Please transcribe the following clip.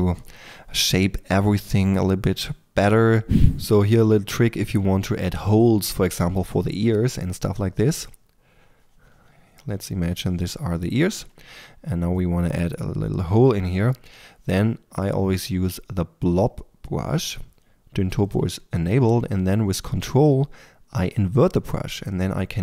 to shape everything a little bit better. So here a little trick if you want to add holes, for example, for the ears and stuff like this. Let's imagine these are the ears, and now we want to add a little hole in here. Then I always use the blob brush. Dyntopo is enabled, and then with Control I invert the brush, and then I can